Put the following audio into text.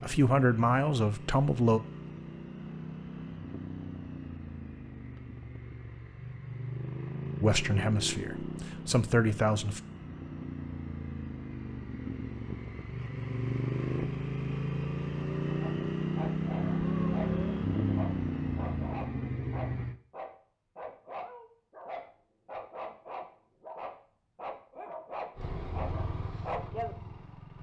A few hundred miles of tumbled low. Western Hemisphere. Some 30,000.